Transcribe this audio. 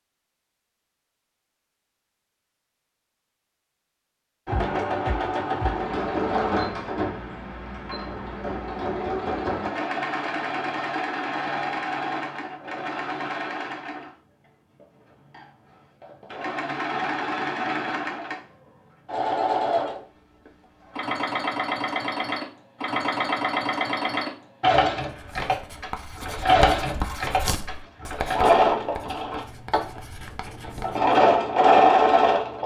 (no speech)